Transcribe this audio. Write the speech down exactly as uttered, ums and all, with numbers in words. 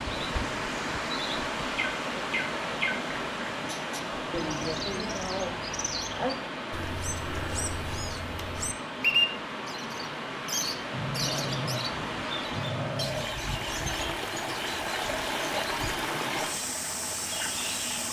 (no speech)